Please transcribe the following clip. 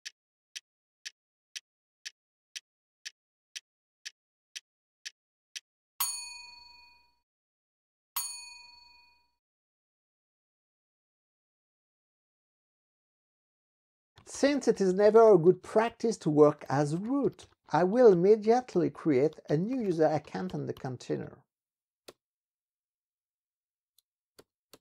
Since it is never a good practice to work as root, I will immediately create a new user account on the container.